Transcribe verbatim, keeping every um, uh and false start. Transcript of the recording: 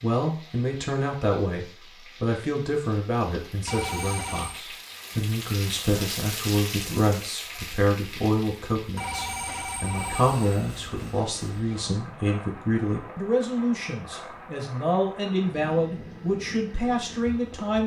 Well, it may turn out that way, but I feel different about it in such a runtime. The Negroes fed us actually with rice prepared with oil of coconuts, and my comrades who had lost their reason ate of it greedily. The resolutions, as null and invalid, which should pass during the time